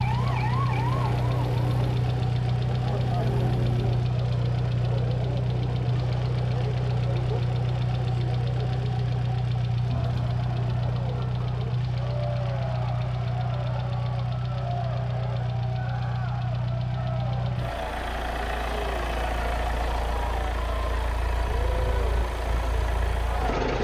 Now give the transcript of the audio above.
(no speech)